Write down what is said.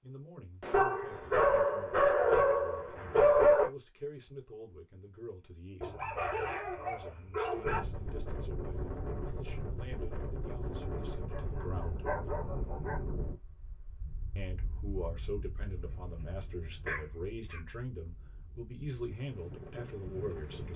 In the morning Colonel Craig came from the best cave on the planet. It was to carry Smith Oldwick and the girl to the east. Tarzan was standing some distance away as the ship landed and the officer descended to the ground. And who are so dependent upon the masters they have raised and trained them will be easily handled after the warriors have